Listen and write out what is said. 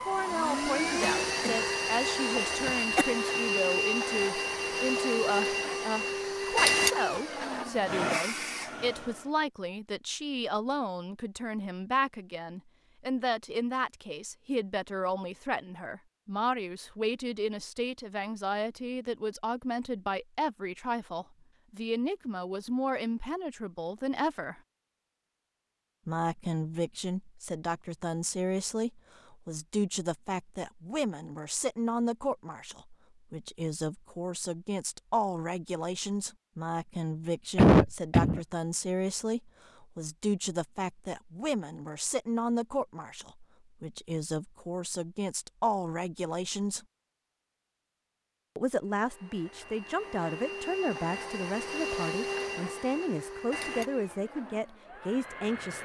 Cornell pointed out that as she had turned Prince Udo into quite so, said Udo, it was likely that she alone could turn him back again, and that in that case he had better only threaten her. Marius waited in a state of anxiety that was augmented by every trifle. The enigma was more impenetrable than ever. My conviction, said Dr. Thun seriously, was due to the fact that women were sitting on the court-martial, which is, of course, against all regulations. My conviction, said Dr. Thun seriously, was due to the fact that women were sitting on the court-martial, which is, of course, against all regulations. It was at last beach. They jumped out of it, turned their backs to the rest of the party, and standing as close together as they could get, gazed anxiously